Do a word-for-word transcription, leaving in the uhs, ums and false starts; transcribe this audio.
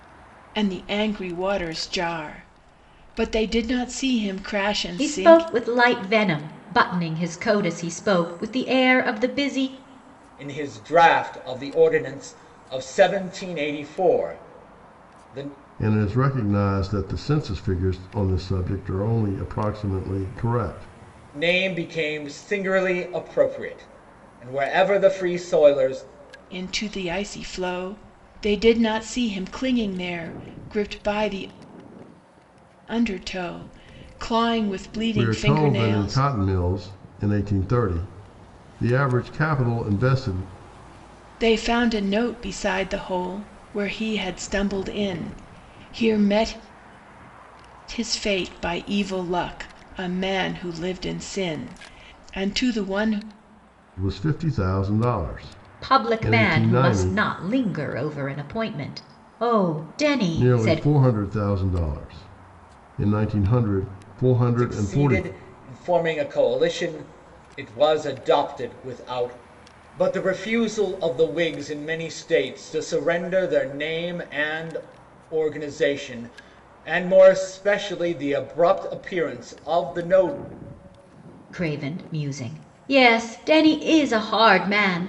and the angry waters jar. But they did not see him crash and he sink. He spoke with light venom, buttoning his coat as he spoke, with the air of the busy. In his draft of the ordinance of seventeen eighty-four, the and it is recognized that the census figures on this subject are only approximately correct. Name became singularly appropriate, and wherever the free soilers into the icy flow, they did not see him clinging there, gripped by the undertow, clawing with bleeding we are fingernails. Told that in cotton mills in eighteen thirty, the average capital invested. They found a note beside the hole where he had stumbled in. Here met his fate by evil luck, a man who lived in sin, and to the one who was fifty thousand dollars. Public man who must not linger over an appointment. Oh, Denny, nearly said four hundred thousand dollars. In nineteen hundred, four hundred forty. Succeeded in forming a coalition. It was adopted without. But the refusal of the Whigs in many states to surrender their name and organization, and more especially the abrupt appearance of the note. Craven, musing. Yes, Denny is a hard man.